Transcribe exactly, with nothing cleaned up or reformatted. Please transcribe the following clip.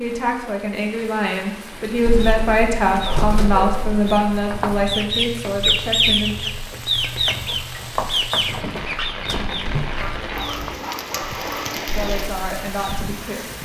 He attacked like an angry lion, but he was met by a tap on the mouth from the button of the licensing sword that checked him in. What they saw it and ought to be clear.